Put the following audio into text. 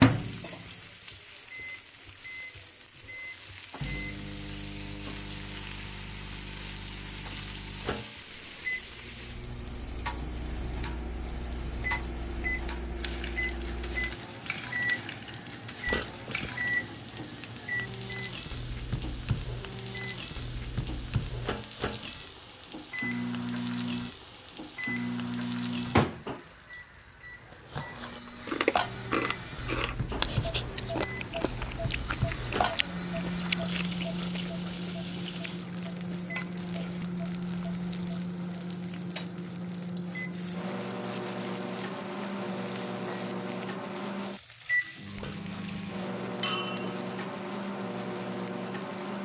(no speech)